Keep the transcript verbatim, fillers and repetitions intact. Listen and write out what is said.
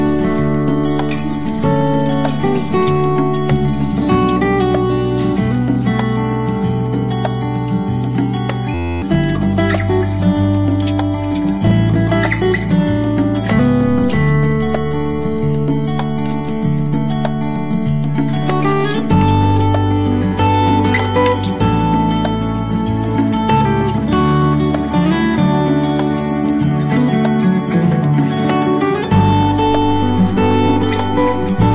(no speech)